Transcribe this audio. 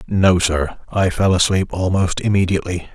No, sir. I fell asleep almost immediately.